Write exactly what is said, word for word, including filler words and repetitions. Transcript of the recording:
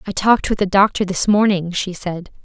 I talked with the doctor this morning, she said.